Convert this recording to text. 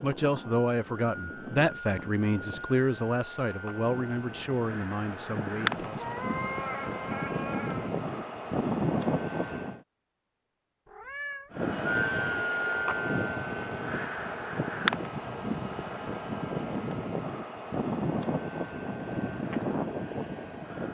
Much else, though, I have forgotten. That fact remains as clear as the last sight of a well-remembered shore in the mind of some wave-tossed traveler.